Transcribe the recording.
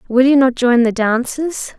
Will you not join the dancers?